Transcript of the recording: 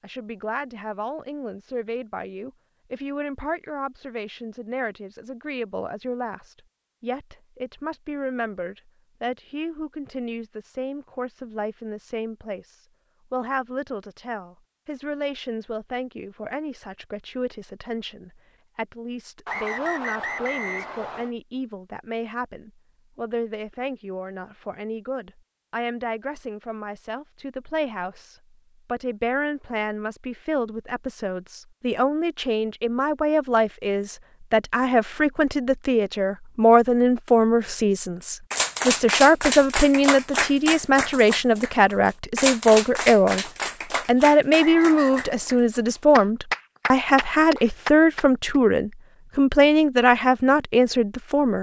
I should be glad to have all England surveyed by you, if you would impart your observations and narratives as agreeable as your last. Yet it must be remembered that he who continues the same course of life in the same place will have little to tell. His relations will thank you for any such gratuitous attention; at least they will not blame you for any evil that may happen, whether they thank you or not for any good. I am digressing from myself to the playhouse, but a barren plan must be filled with episodes. The only change in my way of life is, that I have frequented the theatre more than in former seasons. Mr. Sharp is of opinion that the tedious maturation of the cataract is a vulgar error, and that it may be removed as soon as it is formed. I have had a third from Turin, complaining that I have not answered the former.